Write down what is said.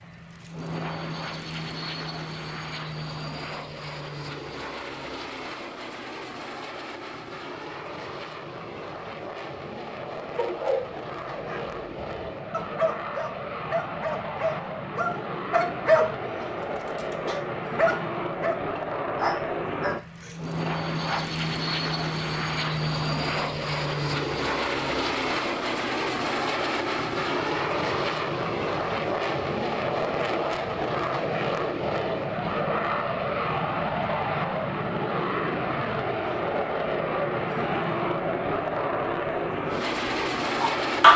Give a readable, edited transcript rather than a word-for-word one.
(no speech)